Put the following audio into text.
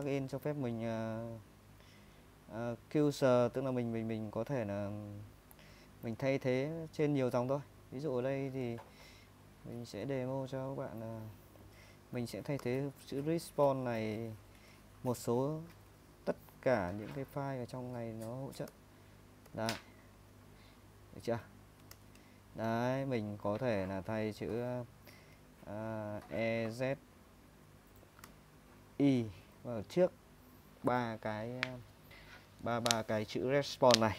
plugin cho phép mình QSR, tức là mình có thể là mình thay thế trên nhiều dòng thôi. Ví dụ ở đây thì mình sẽ demo cho các bạn là mình sẽ thay thế chữ respawn này một số tất cả những cái file ở trong này nó hỗ trợ. Đấy, được chưa? Đấy, mình có thể là thay chữ EZI vào trước ba cái chữ respawn này.